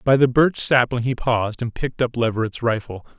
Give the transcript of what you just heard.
By the birch sapling he paused and picked up Leverett's rifle,